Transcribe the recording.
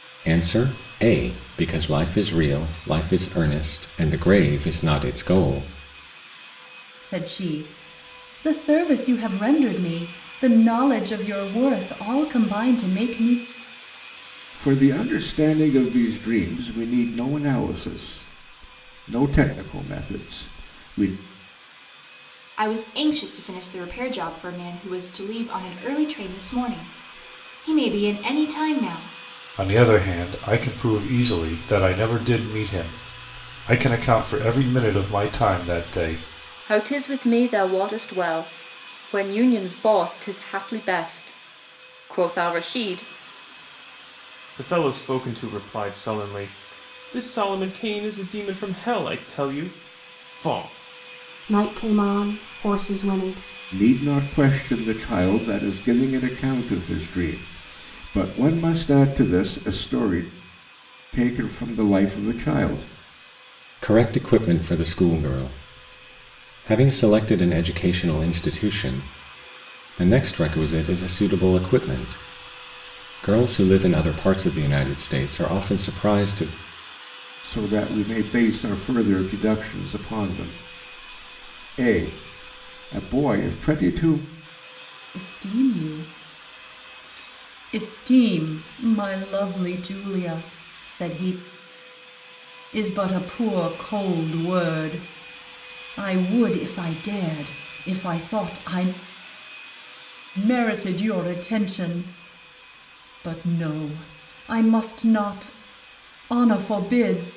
Answer: A, because life is real, life is earnest, and the grave is not its goal. Said she, the service you have rendered me, the knowledge of your worth, all combine to make me... For the understanding of these dreams, we need no analysis, no technical methods. I was anxious to finish the repair job for a man who was to leave on an early train this morning. He may be in any time now. On the other hand, I can prove easily that I never did meet him. I can account for every minute of my time that day. How 'tis with me thou wottest well, when union's bought 'tis haply best, quoth Al-Rashid. The fellow spoken to replied sullenly, This Solomon Kane is a demon from hell, I tell you. Fall. Night came on, horses whinnied. Need not question the child that is giving an account of his dream, but one must add to this a story taken from the life of a child. Correct equipment for the schoolgirl. Having selected an educational institution, the next requisite is a suitable equipment. Girls who live in other parts of the United States are often surprised to... So that we may base our further deductions upon them. A boy of 22... Esteem you. Esteem, my lovely Julia, said he, is but a poor cold word. I would, if I dared, if I thought I merited your attention. But no, I must not. Honor forbids.